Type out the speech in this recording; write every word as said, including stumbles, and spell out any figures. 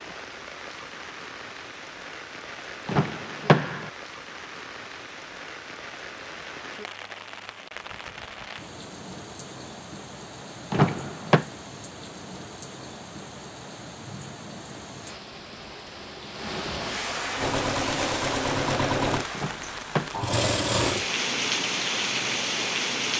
(no speech)